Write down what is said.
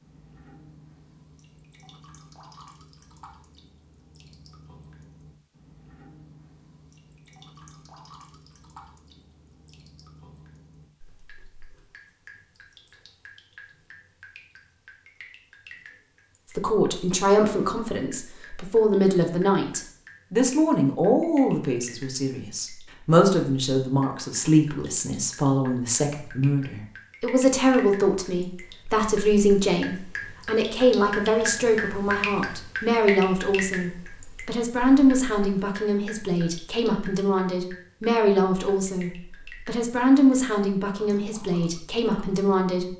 The court in triumphant confidence before the middle of the night. This morning all the faces were serious. Most of them showed the marks of sleeplessness following the second murder. It was a terrible thought to me, that of losing Jane, and it came like a very stroke upon my heart. Mary laughed also. But as Brandon was handing Buckingham his blade, came up and demanded, Mary laughed also. But as Brandon was handing Buckingham his blade, came up and demanded,